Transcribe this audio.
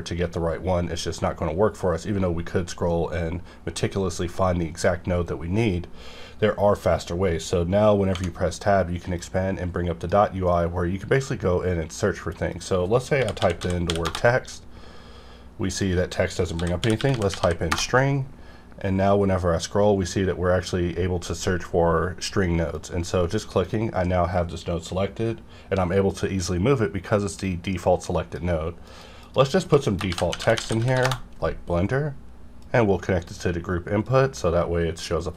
to get the right one. It's just not going to work for us, even though we could scroll and meticulously find the exact node that we need. There are faster ways. So now whenever you press tab, you can expand and bring up the .ui where you can basically go in and search for things. So let's say I typed in the word text. We see that text doesn't bring up anything. Let's type in string. And now whenever I scroll, we see that we're actually able to search for string nodes. And so just clicking, I now have this node selected, and I'm able to easily move it because it's the default selected node. Let's just put some default text in here, like Blender, and we'll connect it to the group input, so that way it shows up